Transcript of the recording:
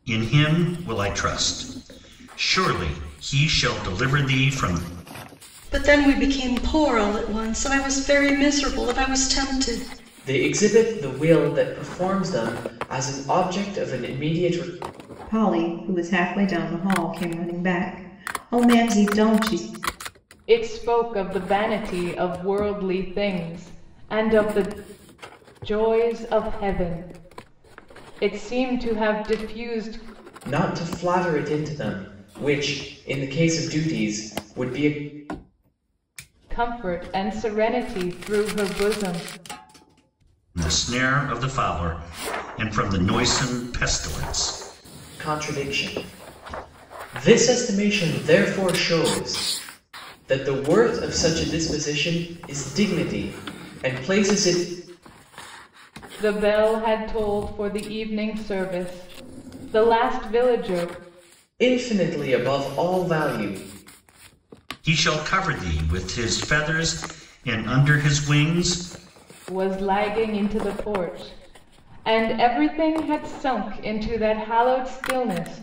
In him will I trust. Surely he shall deliver thee from... But then we became poor all at once, and I was very miserable, and I was tempted. They exhibit the will that performs them as an object of an immediate... Polly, who was halfway down the hall, came running back. Oh, Mamsie, don't, she... It spoke of the vanity of worldly things, and of the joys of heaven. It seemed to have diffused... Not to flatter it into them, which, in the case of duties, would be a... comfort and serenity through her bosom. The snare of the fowler, and from the noisome pestilence. Contradiction. This estimation therefore shows that the worth of such a disposition is dignity, and places it... The bell had tolled for the evening service. The last villager... Infinitely above all value. He shall cover thee with his feathers, and under his wings... was lagging into the porch, and everything had sunk into that hallowed stillness